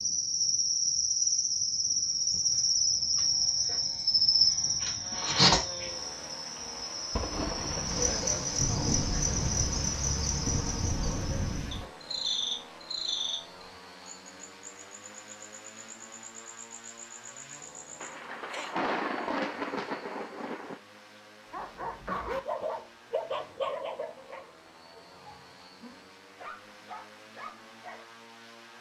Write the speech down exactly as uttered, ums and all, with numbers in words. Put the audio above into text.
(no speech)